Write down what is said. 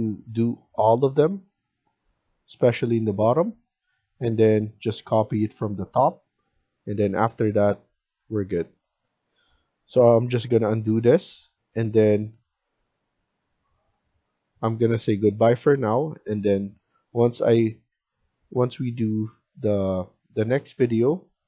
do all of them, especially in the bottom, and then just copy it from the top, and then after that we're good. So I'm just gonna undo this, and then I'm gonna say goodbye for now, and then once we do the next video,